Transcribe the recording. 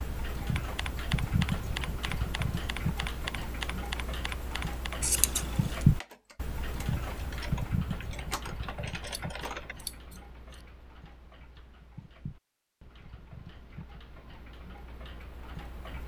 (no speech)